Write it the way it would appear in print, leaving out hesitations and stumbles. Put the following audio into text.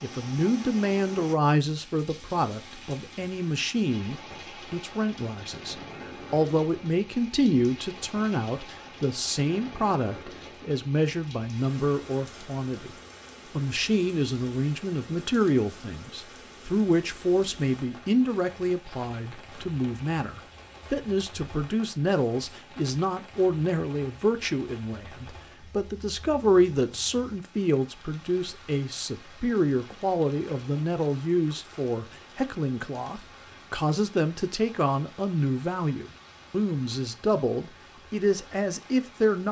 If a new demand arises for the product of any machine, its rent rises, although it may continue to turn out the same product as measured by number or quantity. A machine is an arrangement of material things through which force may be indirectly applied to move matter. Fitness to produce nettles is not ordinarily a virtue in land, but the discovery that certain fields produce a superior quality of the nettle used for heckling cloth causes them to take on a new value. Looms is doubled, it is as if their